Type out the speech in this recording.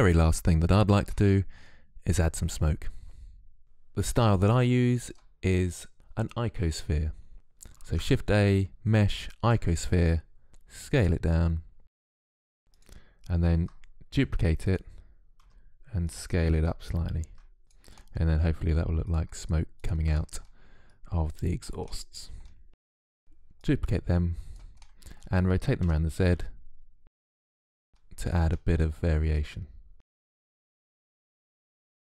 very last thing that I'd like to do is add some smoke. The style that I use is an icosphere. So Shift A, Mesh, Icosphere, scale it down, and then duplicate it and scale it up slightly. And then hopefully that will look like smoke coming out of the exhausts. Duplicate them and rotate them around the Z to add a bit of variation.